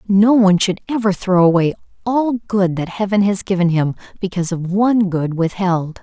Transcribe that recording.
No one should ever throw away all good that heaven has given him because of one good withheld.